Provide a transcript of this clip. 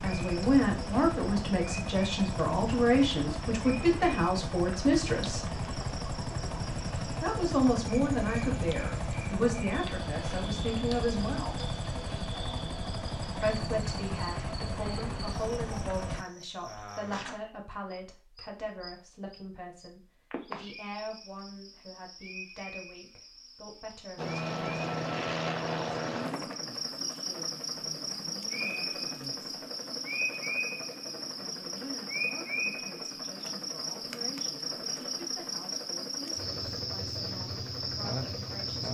As we went, Margaret was to make suggestions for alterations which would fit the house for its mistress. That was almost more than I could bear. It was the after-effects I was thinking of as well. Both were to be had, the former a hole in the wall can-the-shop, the latter a pallid, cadaverous-looking person, with the air of one who had been dead a week, thought better of it.